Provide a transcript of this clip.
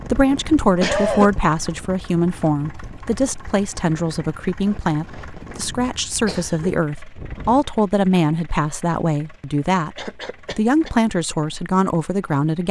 The branch contorted to afford passage for a human form, the displaced tendrils of a creeping plant, the scratched surface of the earth, all told that a man had passed that way, do that. The young planter's horse had gone over the ground at a